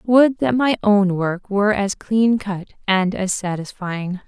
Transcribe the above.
Would that my own work were as clean-cut and as satisfying.